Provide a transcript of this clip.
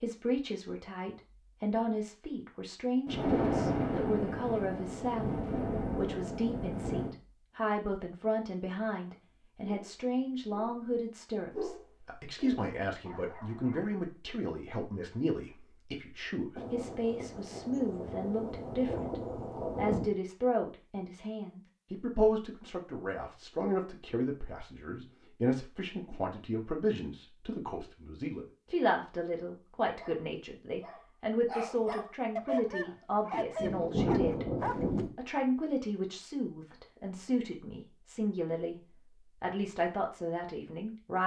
His breeches were tight, and on his feet were strange boots that were the color of his saddle, which was deep in seat, high both in front and behind, and had strange long hooded stirrups. Excuse my asking, but you can very materially help Miss Neely, if you choose. His face was smooth and looked different, as did his throat and his hands. He proposed to construct a raft strong enough to carry the passengers in a sufficient quantity of provisions to the coast of New Zealand. She laughed a little, quite good-naturedly, and with the sort of tranquility obvious in all she did. A tranquility which soothed and suited me singularly. At least I thought so that evening.